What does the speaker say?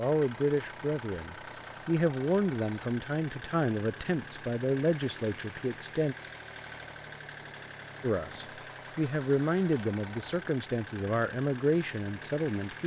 our British brethren. We have warned them from time to time of attempts by their legislature to extend us. We have reminded them of the circumstances of our emigration and settlement